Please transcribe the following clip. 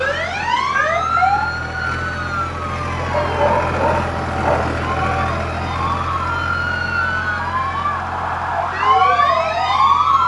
(no speech)